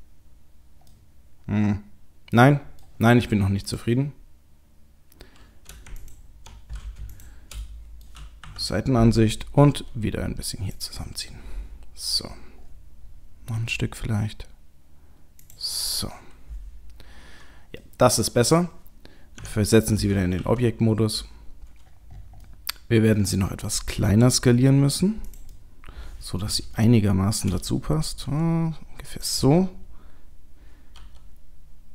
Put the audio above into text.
Nein, ich bin noch nicht zufrieden. Seitenansicht und wieder ein bisschen hier zusammenziehen. So. Noch ein Stück vielleicht. So. Ja, das ist besser. Wir versetzen sie wieder in den Objektmodus. Wir werden sie noch etwas kleiner skalieren müssen, so dass sie einigermaßen dazu passt. Ungefähr so.